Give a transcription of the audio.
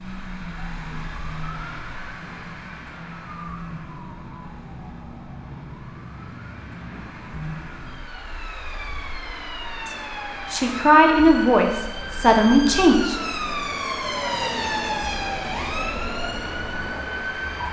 she cried in a voice suddenly changed.